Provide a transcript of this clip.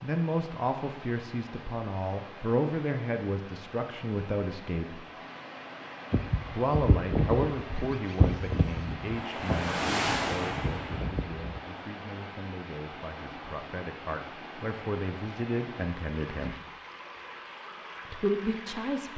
Then most awful fear seized upon all, for over their head was destruction without escape. To all alike, however poor he was that came, aged men, old or short, with his will, he freed many from their woes by his prophetic art, wherefore they visited and tended him. 'Twill be choice